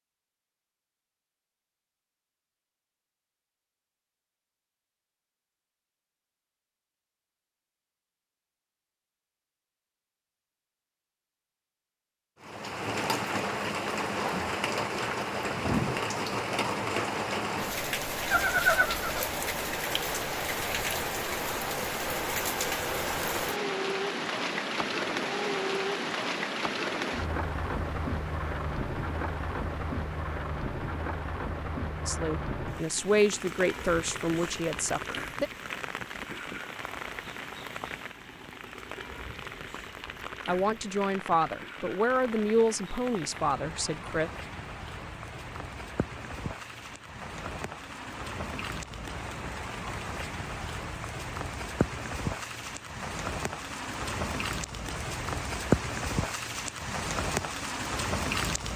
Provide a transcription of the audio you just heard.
And assuage the great thirst from which he had suffered. I want to join Father, but where are the mules and ponies, Father? Said Krith.